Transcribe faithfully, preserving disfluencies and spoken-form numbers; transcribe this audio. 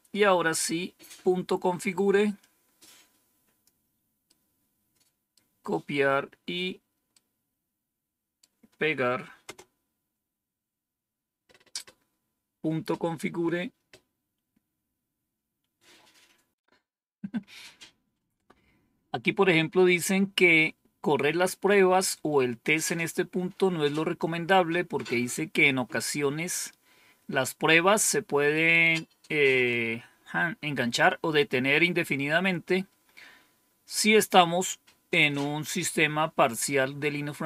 Y ahora sí, punto configure, copiar y pegar, punto configure, aquí por ejemplo dicen que correr las pruebas o el test en este punto no es lo recomendable, porque dice que en ocasiones las pruebas se pueden eh, enganchar o detener indefinidamente si estamos en un sistema parcial de Linux